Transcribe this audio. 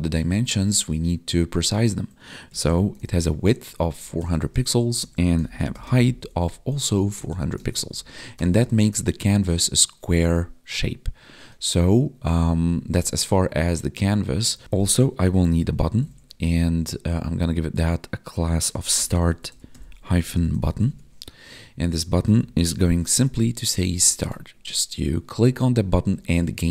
the dimensions, we need to precise them. So it has a width of 400 pixels and have height of also 400 pixels. And that makes the canvas a square shape. So that's as far as the canvas. Also, I will need a button, and I'm gonna give it that a class of start-button. And this button is going simply to say start. Just you click on the button and the game